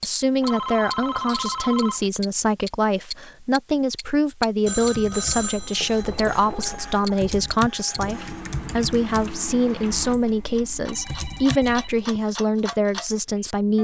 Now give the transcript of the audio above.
Assuming that there are unconscious tendencies in the psychic life, nothing is proved by the ability of the subject to show that their opposites dominate his conscious life, as we have seen in so many cases, even after he has learned of their existence by means